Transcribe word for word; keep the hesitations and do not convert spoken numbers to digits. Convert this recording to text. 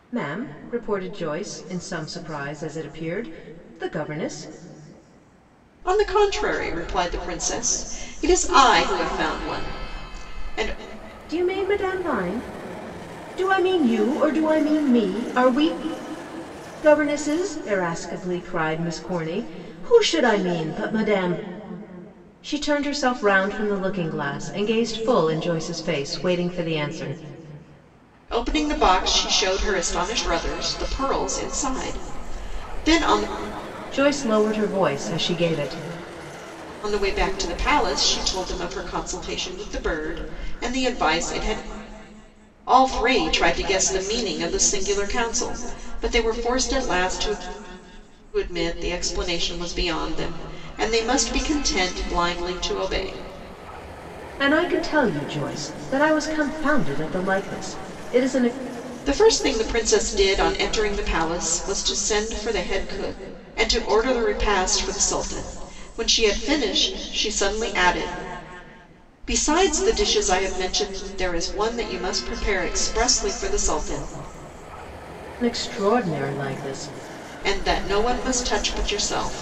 "Ma'am," reported Joyce, in some surprise, as it appeared, "the governess." "On the contrary," replied the Princess, "it is I who have found one. And do you mean Madame Vine? Do I mean you, or do I mean me? Are we governesses?" irascibly cried Miss Corny. "Who should I mean but Madame?" She turned herself round from the looking glass, and gazed full in Joyce's face, waiting for the answer. Opening the box, she showed her astonished brothers the pearls inside. Then on the Joyce lowered her voice as she gave it. On the way back to the palace, she told them of her consultation with the bird, and the advice it had. All three tried to guess the meaning of the singular counsel, but they were forced at last to admit the explanation was beyond them, and they must be content blindly to obey. "And I can tell you, Joyce, that I was confounded at the likeness. It is an..." The first thing the princess did on entering the palace was to send for the head cook, and to order the repast for the sultan. When she had finished, she suddenly added, "Besides the dishes I have mentioned, there is one that you must prepare expressly for the sultan. An extraordinary likeness. And that no one must touch but yourself.